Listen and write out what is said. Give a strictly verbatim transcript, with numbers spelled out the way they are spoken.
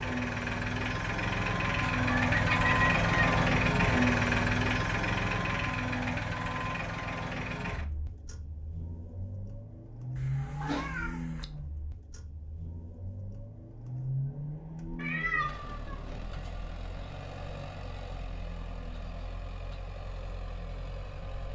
(no speech)